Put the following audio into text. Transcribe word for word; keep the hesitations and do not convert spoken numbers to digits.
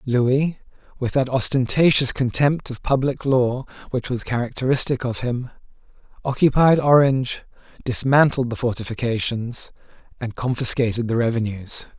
Louis, with that ostentatious contempt of public law which was characteristic of him, occupied Orange, dismantled the fortifications, and confiscated the revenues.